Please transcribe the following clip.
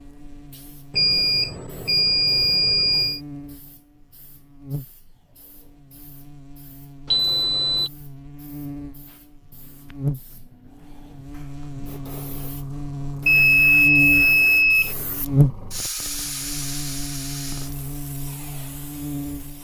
(no speech)